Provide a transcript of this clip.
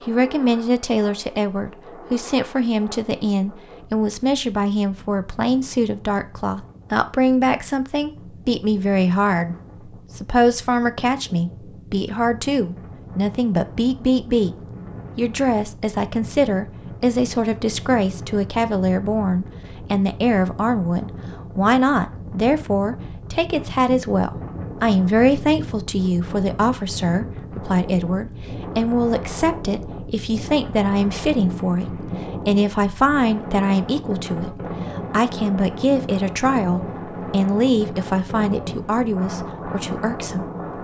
He recommended a tailor to Edward, who sent for him to the inn, and was measured by him for a plain suit of dark cloth. "Not bring back something? Beat me very hard. Suppose farmer catch me? Beat hard too. Nothing but beat, beat, beat. Your dress, as I consider, is a sort of disgrace to a cavalier born, and the heir of Arnwood. Why not, therefore, take its hat as well?" "I am very thankful to you for the offer, sir," replied Edward, "and will accept it if you think that I am fitting for it, and if I find that I am equal to it. I can but give it a trial, and leave if I find it too arduous or too irksome."